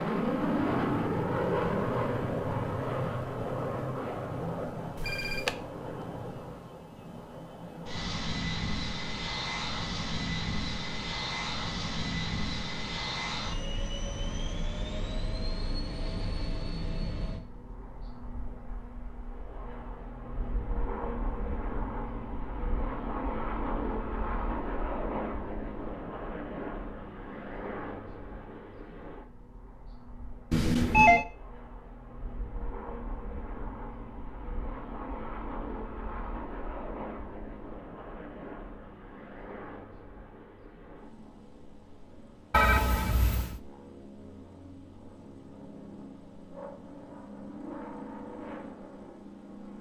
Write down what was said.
(no speech)